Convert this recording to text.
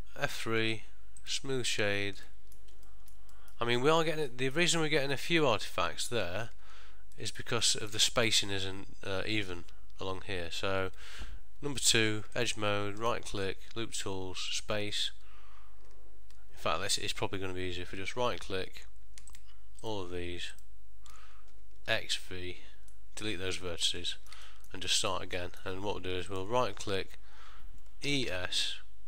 F3, smooth shade. I mean, we are getting, the reason we're getting a few artifacts there is because of the spacing isn't even along here. So number 2, edge mode, right click, loop tools, space. In fact, it's probably going to be easier if we just right click all of these, XV, delete those vertices, and just start again. And what we'll do is we'll right click ES